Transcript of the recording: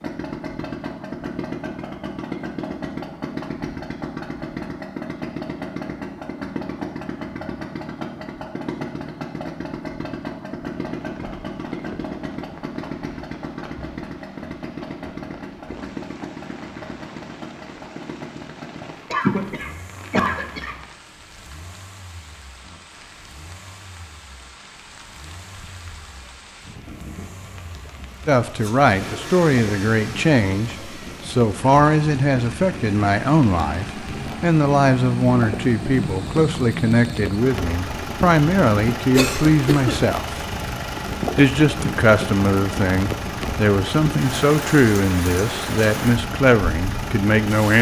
Stuff to write. The story is a great change, so far as it has affected my own life and the lives of one or two people closely connected with me, primarily to please myself. It's just the custom of the thing. There was something so true in this that Miss Clevering could make no